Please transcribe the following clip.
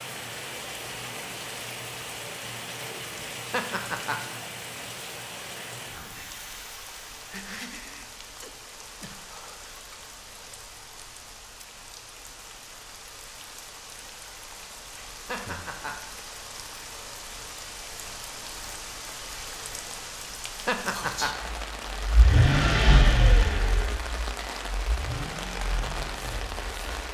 (no speech)